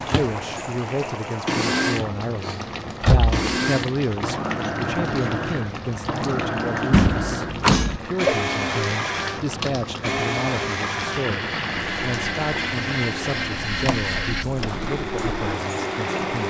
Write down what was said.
Jewish, who revolted against British rule in Ireland; Val, Cavaliers, who championed the king against the Puritan revolutionists; Puritans, in turn, dispatched after the monarchy was restored; and Scotch and English subjects in general, who joined in political uprisings against the king.